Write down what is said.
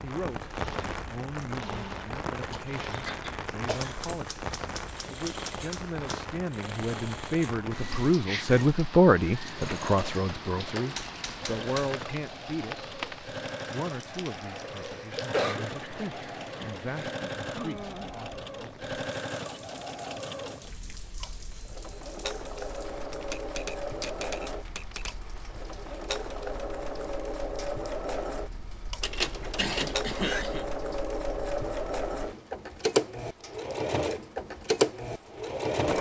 He wrote, only using requalifications made on college papers, of which gentlemen of standing who had been favored with a perusal said with authority, at the Crossroads grocery, "The world can't beat it." One or two of these propositions matters of print, and vastly increased the author's wealth.